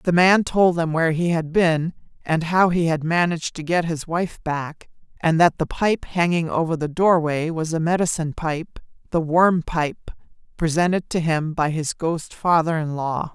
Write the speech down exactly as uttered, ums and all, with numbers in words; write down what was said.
The man told them where he had been and how he had managed to get his wife back, and that the pipe hanging over the doorway was a medicine pipe, the worm pipe, presented to him by his ghost father-in-law.